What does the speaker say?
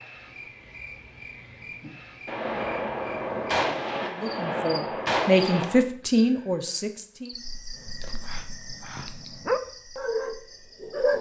Looking for making 15 or 16.